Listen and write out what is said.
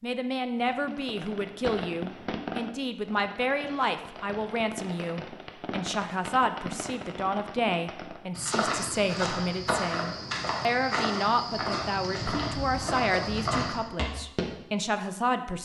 May the man never be who would kill you. Indeed, with my very life I will ransom you. And Shahrazad perceived the dawn of day, and ceased to say her permitted say. Err of thee not but that thou repeat to our sire these 2 couplets. And Shahrazad perceived